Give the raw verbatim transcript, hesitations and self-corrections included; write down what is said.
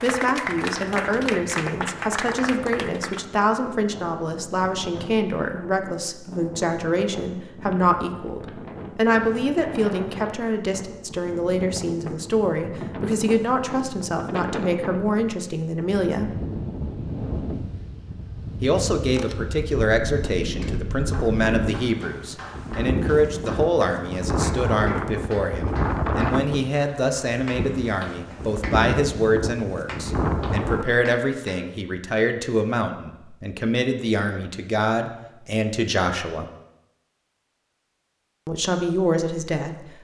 Miss Matthews, in her earlier scenes, has touches of greatness which a thousand French novelists lavishing candor and reckless of exaggeration have not equaled. And I believe that Fielding kept her at a distance during the later scenes of the story because he could not trust himself not to make her more interesting than Amelia. He also gave a particular exhortation to the principal men of the Hebrews, and encouraged the whole army as it stood armed before him. And when he had thus animated the army, both by his words and works, and prepared everything, he retired to a mountain, and committed the army to God and to Joshua. Which shall be yours at his death,